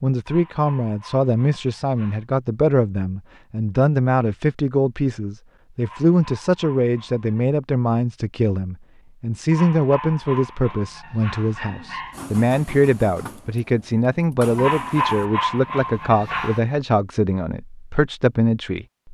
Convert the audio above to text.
When the 3 comrades saw that Mr. Simon had got the better of them and done them out of 50 gold pieces, they flew into such a rage that they made up their minds to kill him, and seizing their weapons for this purpose, went to his house. The man peered about, but he could see nothing but a little creature which looked like a cock with a hedgehog sitting on it, perched up in a tree.